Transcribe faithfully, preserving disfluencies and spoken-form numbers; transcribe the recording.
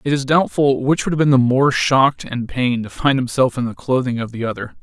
It is doubtful which would have been the more shocked and pained to find himself in the clothing of the other.